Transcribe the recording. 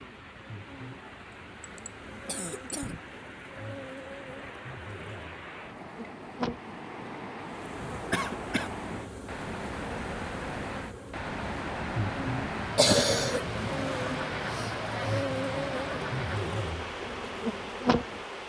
(no speech)